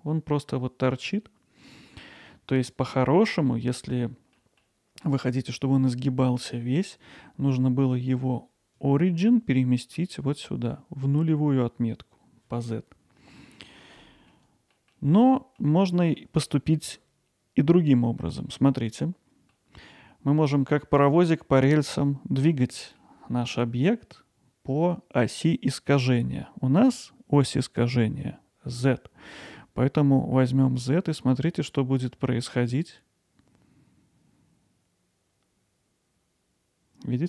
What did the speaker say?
он просто вот торчит. То есть по-хорошему, если вы хотите, чтобы он изгибался весь, нужно было его origin переместить вот сюда, в нулевую отметку по Z. Но можно поступить и другим образом. Смотрите, мы можем как паровозик по рельсам двигать наш объект по оси искажения. У нас ось искажения Z. Поэтому возьмем Z и смотрите, что будет происходить. Видите?